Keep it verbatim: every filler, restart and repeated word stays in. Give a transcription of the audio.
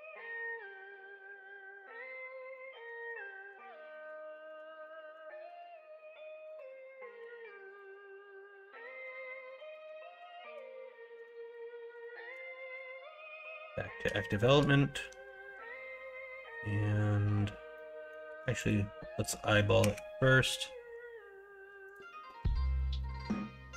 Back to F development. And actually, let's eyeball it first.